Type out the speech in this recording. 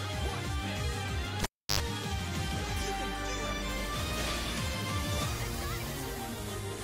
(no speech)